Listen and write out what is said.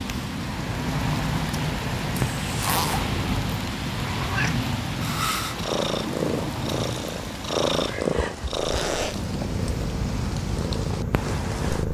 (no speech)